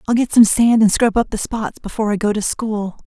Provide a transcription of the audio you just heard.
I'll get some sand and scrub up the spots before I go to school.